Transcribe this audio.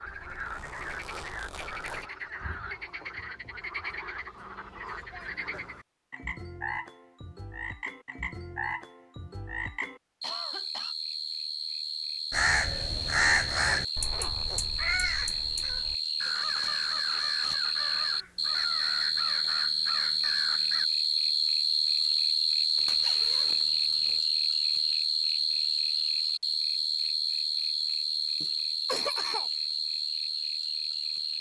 (no speech)